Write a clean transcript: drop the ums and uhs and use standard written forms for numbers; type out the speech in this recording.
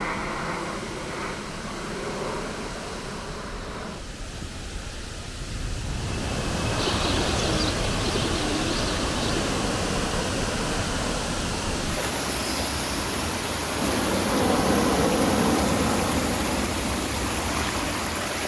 (no speech)